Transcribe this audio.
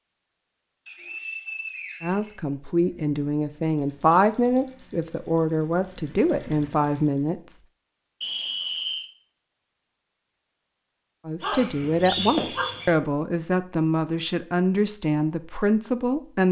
Task complete and doing a thing in 5 minutes if the order was to do it in 5 minutes. Was to do it at once. Is that the mother should understand the principle and